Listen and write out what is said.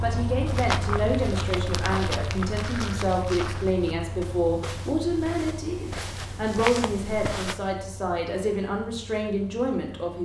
But he gave vent to no demonstration of anger, contenting himself with exclaiming as before, "What a man it is!" and rolling his head from side to side as if in unrestrained enjoyment of his